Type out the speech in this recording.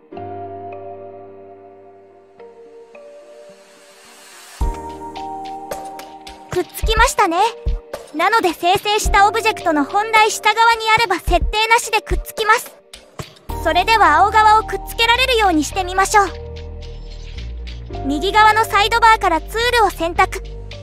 くっつきましたね。なので生成したオブジェクトの本来下側にあれば設定なしでくっつきます。それでは青側をくっつけられるようにしてみましょう。右側のサイドバーからツールを選択。